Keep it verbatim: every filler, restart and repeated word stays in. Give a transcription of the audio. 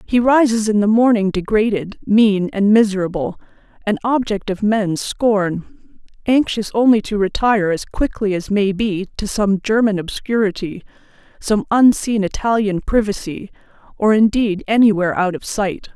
He rises in the morning degraded, mean, and miserable, an object of men's scorn, anxious only to retire as quickly as may be to some German obscurity, some unseen Italian privacy, or indeed anywhere out of sight.